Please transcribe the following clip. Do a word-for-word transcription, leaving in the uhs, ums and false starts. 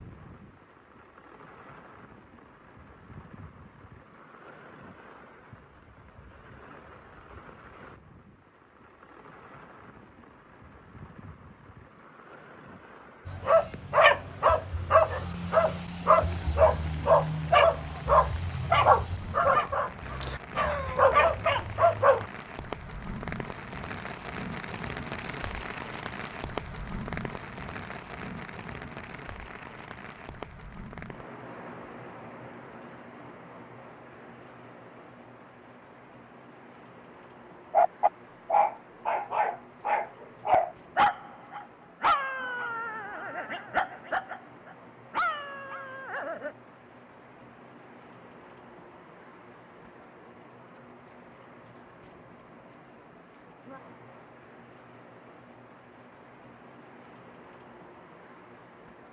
(no speech)